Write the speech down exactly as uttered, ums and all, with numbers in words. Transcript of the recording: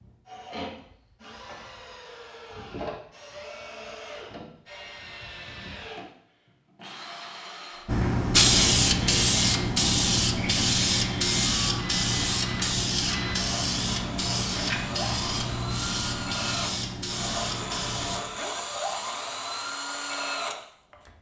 (no speech)